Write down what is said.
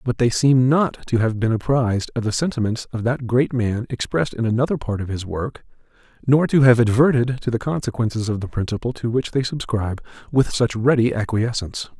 but they seem not to have been apprised of the sentiments of that great man expressed in another part of his work, nor to have adverted to the consequences of the principle to which they subscribe with such ready acquiescence.